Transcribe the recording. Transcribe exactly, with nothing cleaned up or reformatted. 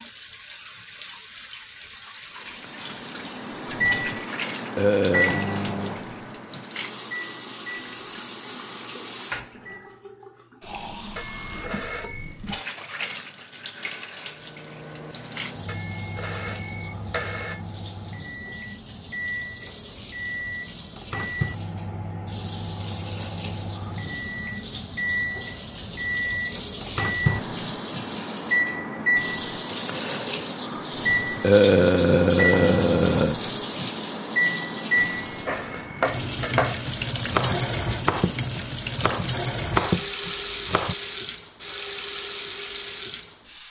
Euh... Euh...